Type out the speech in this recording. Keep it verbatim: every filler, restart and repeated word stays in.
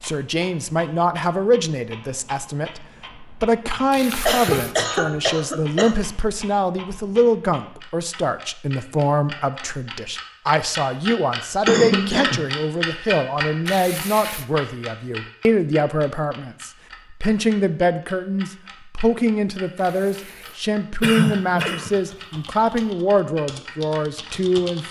Sir James might not have originated this estimate, but a kind providence furnishes the Olympus personality with a little gunk or starch in the form of tradition. I saw you on Saturday cantering over the hill on a nag not worthy of you. Hated the upper apartments, pinching the bed curtains, poking into the feathers, shampooing the mattresses, and clapping the wardrobe drawers to and